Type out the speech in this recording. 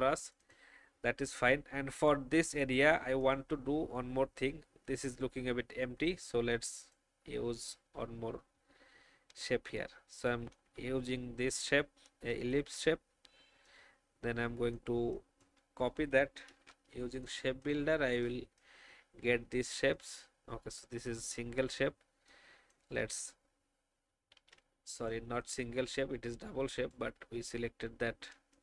brush. That is fine. And for this area I want to do one more thing. This is looking a bit empty, so let's use one more shape here. So I'm using this shape, ellipse shape. Then I'm going to copy that using shape builder. I will get these shapes. Okay, so this is single shape. Let's, sorry, not single shape, it is double shape, but we selected that